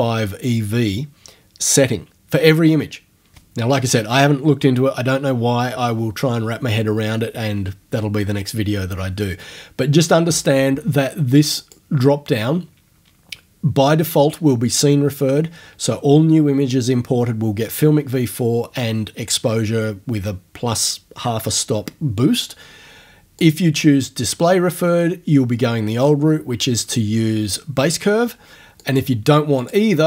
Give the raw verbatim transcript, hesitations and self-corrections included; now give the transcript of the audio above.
five E V setting for every image. Now, like I said, I haven't looked into it. I don't know why. I will try and wrap my head around it, and that'll be the next video that I do. But just understand that this drop down by default will be scene referred. So all new images imported will get Filmic V four and exposure with a plus half a stop boost. If you choose display referred, you'll be going the old route, which is to use base curve. And if you don't want either,